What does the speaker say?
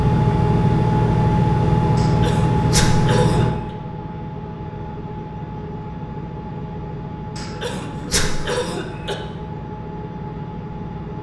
(no speech)